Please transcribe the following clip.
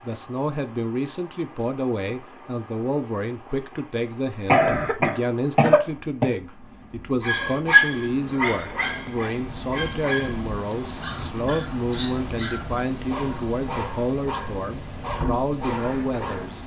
The snow had been recently pawed away, and the Wolverine, quick to take the hint, began instantly to dig. It was astonishingly easy work. Wolverine, solitary and morose, slow of movement and defiant even towards the polar storm, prowled in all weathers.